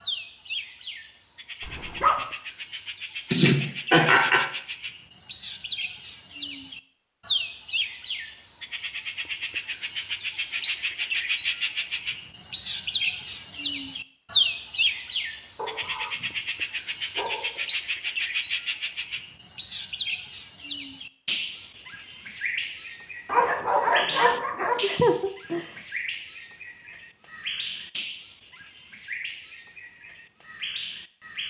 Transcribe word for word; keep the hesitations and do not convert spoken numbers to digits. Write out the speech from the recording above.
(no speech)